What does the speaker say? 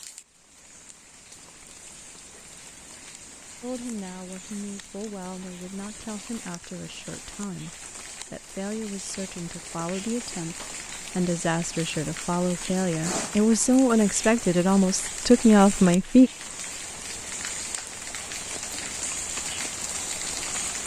Told him now what he knew full well they would not tell him after a short time, that failure was certain to follow the attempt, and disaster sure to follow failure. It was so unexpected it almost took me off my feet.